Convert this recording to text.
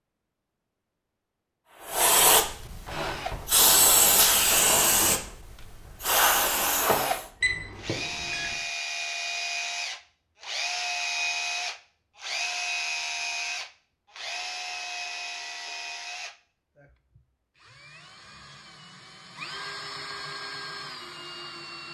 (no speech)